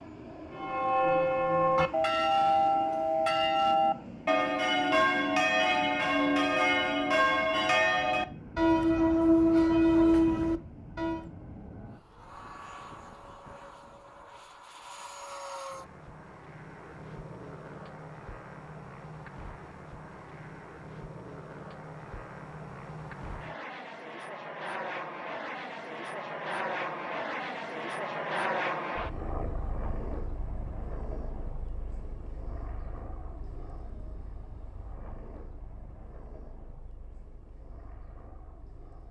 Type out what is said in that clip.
(no speech)